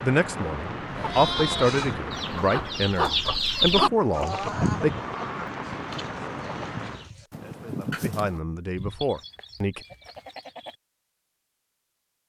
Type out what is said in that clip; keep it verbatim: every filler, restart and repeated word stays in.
The next morning, off they started again, bright and early, and before long, they left behind them the day before.